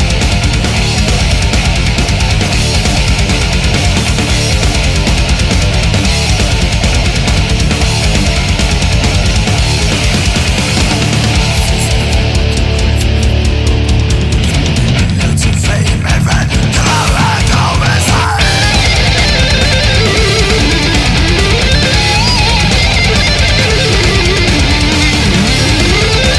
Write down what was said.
(no speech)